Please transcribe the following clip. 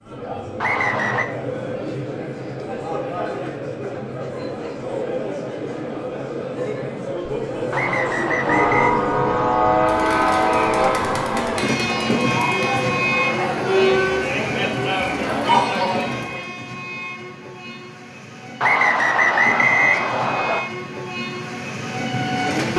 (no speech)